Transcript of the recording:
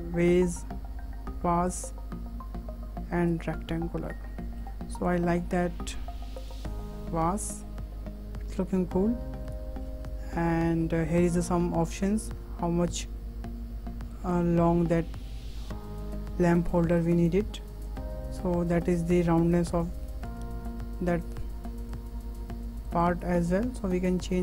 vase, vase and rectangular. So I like that vase, it's looking cool. And here is some options, how much long that lamp holder we need it. So that is the roundness of that part as well, so we can change